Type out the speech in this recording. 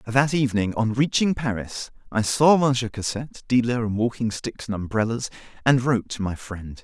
That evening, on reaching Paris, I saw Roger Cassette, dealer in walking sticks and umbrellas, and wrote to my friend.